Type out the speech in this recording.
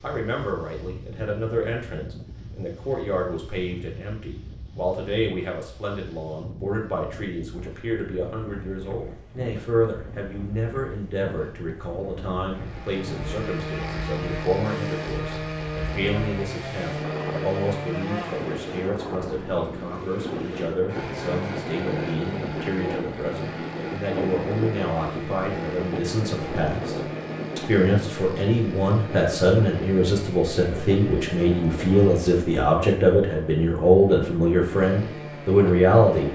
I remember rightly, it had another entrance, and the courtyard was paved and empty, while today we have a splendid lawn, bordered by trees which appear to be 100 years old. Nay, further, have you never endeavored to recall the time, place, and circumstances of your former intercourse, and failing in this attempt, have almost believed that your spirits must have held converse with each other in some state of being anterior to the present, and that you were only now occupied in reminiscence of the past? Experienced for any one that sudden and irresistible sympathy which made you feel as if the object of it had been your old and familiar friend, though in reality